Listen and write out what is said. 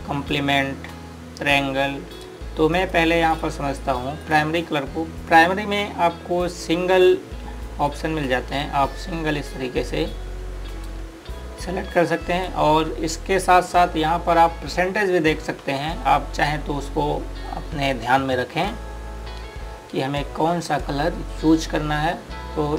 Complement, triangle. तो मैं पहले यहाँ पर समझता हूँ प्राइमरी कलर को। प्राइमरी में आपको सिंगल ऑप्शन मिल जाते हैं, आप सिंगल इस तरीके से सेलेक्ट कर सकते हैं और इसके साथ साथ यहाँ पर आप परसेंटेज भी देख सकते हैं। आप चाहें तो उसको अपने ध्यान में रखें कि हमें कौन सा कलर चूज करना है। तो